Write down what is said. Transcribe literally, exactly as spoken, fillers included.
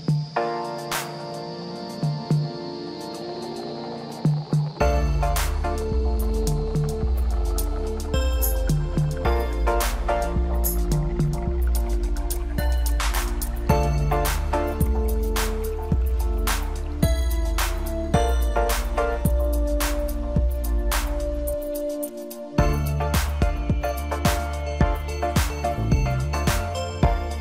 (no speech)